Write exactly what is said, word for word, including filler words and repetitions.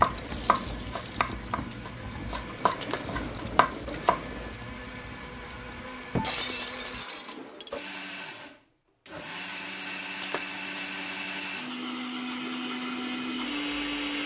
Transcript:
(no speech)